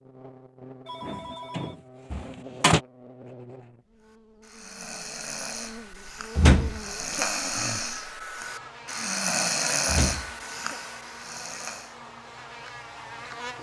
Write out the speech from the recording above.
(no speech)